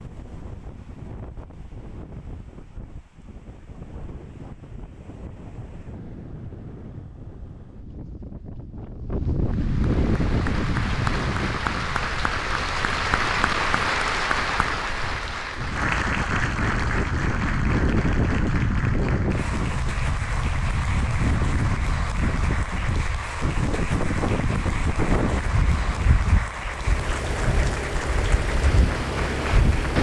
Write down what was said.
(no speech)